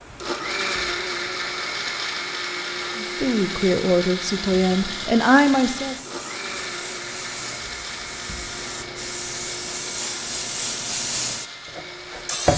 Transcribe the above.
Very clear order, citoyenne, and I myself...